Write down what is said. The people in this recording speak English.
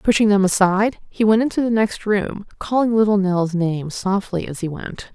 Pushing them aside, he went into the next room, calling little Nell's name softly as he went.